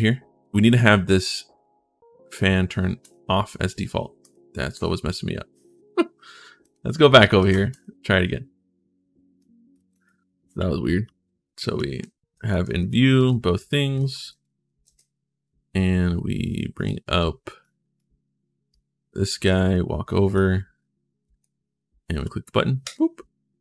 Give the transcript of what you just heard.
here. We need to have this fan turn off as default. That's what was messing me up. Let's go back over here. Try it again. That was weird. So we have in view both things. And we bring up this guy, walk over, and we click the button. Boop.